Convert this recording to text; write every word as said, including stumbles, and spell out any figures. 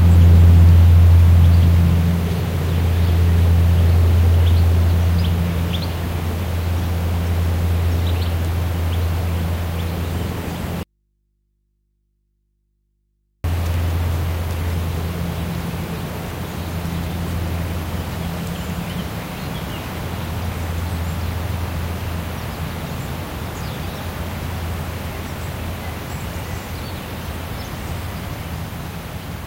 (no speech)